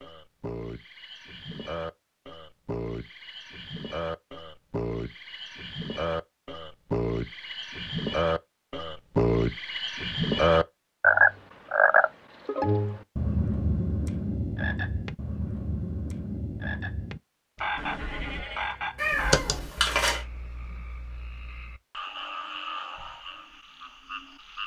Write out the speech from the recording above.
(no speech)